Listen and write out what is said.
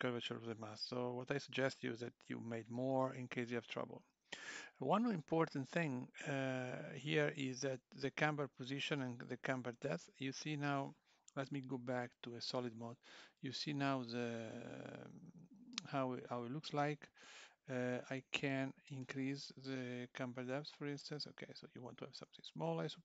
curvature of the mass. So what I suggest you is that you made more in case you have trouble. One important thing here is that the camber position and the camber depth. You see now, let me go back to a solid mode. You see now how it looks like. I can increase the camber depth, for instance. Okay, so you want to have something small, I suppose.